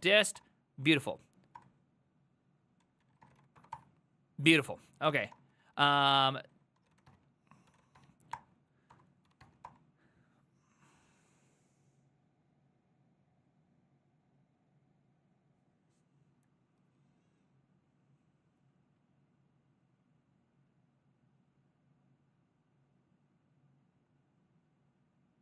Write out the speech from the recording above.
Just beautiful. Beautiful. Okay.